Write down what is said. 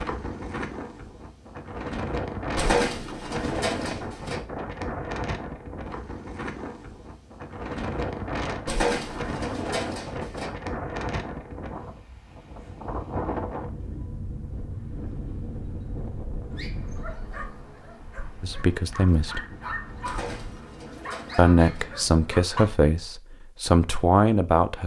Because they missed. Her neck, some kiss her face, some twine about her